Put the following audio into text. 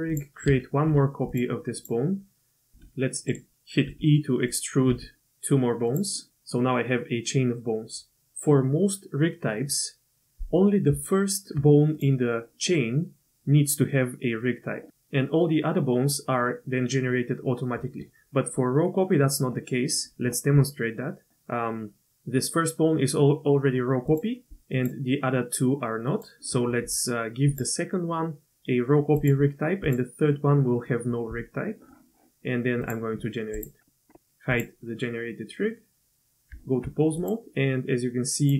Create one more copy of this bone. Let's hit E to extrude 2 more bones. So now I have a chain of bones. For most rig types, only the first bone in the chain needs to have a rig type, and all the other bones are then generated automatically. But for raw copy, that's not the case. Let's demonstrate that. This first bone is already raw copy, and the other 2 are not. So let's give the second one a raw copy rig type, and the third one will have no rig type. And then I'm going to generate. Hide the generated rig. Go to pose mode, and as you can see,